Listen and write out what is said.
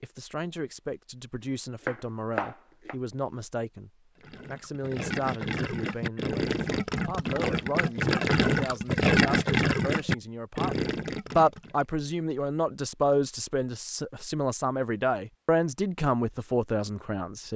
If the stranger expected to produce an effect on Morel, he was not mistaken. Maximilian started as if he had been electrified. "Parbleu, at Rome you spent 2,000 piastres on furnishings in your apartment. But I presume that you are not disposed to spend a similar sum every day." Franz did come with the 4,000 crowns,